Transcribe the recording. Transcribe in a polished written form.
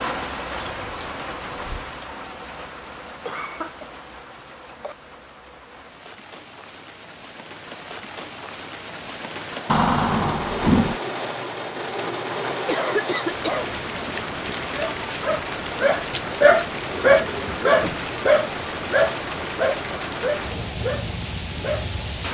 (no speech)